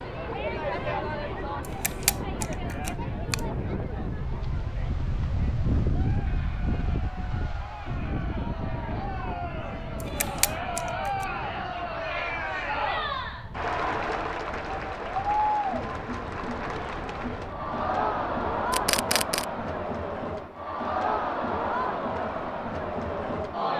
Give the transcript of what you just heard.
(no speech)